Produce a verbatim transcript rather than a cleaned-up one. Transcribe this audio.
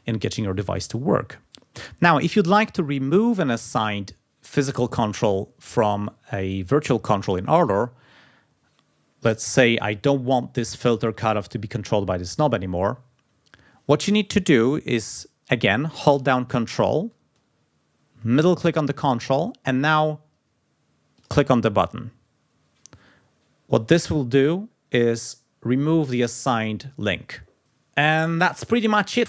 in getting your device to work. Now, if you'd like to remove an assigned physical control from a virtual control in Ardour, let's say I don't want this filter cutoff to be controlled by this knob anymore, what you need to do is, again, hold down Control, middle click on the control, and now click on the button. What this will do is remove the assigned link. And that's pretty much it